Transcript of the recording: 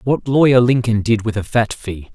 What Lawyer Lincoln Did with a Fat Fee.